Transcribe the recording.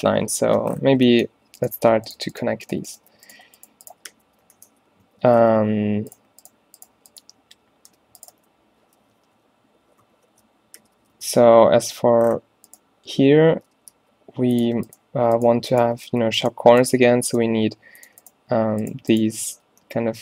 lines. So maybe let's start to connect these. So as for here, we want to have sharp corners again, so we need these kind of